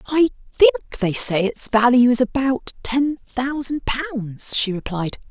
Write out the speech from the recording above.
"I think they say its value is about £10,000, she replied.